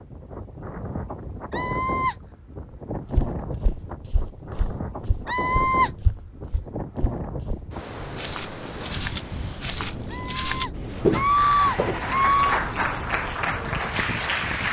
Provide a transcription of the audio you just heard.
(no speech)